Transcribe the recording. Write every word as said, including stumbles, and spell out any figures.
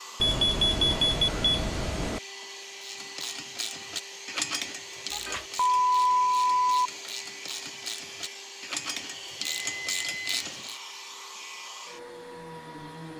(no speech)